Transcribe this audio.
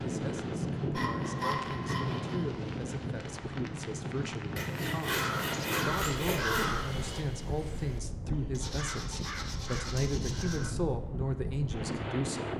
This essence comprise all things immaterially as effects pre-exist virtually without cause. God alone understands all things through his essence, but neither the human soul nor the angels can do so.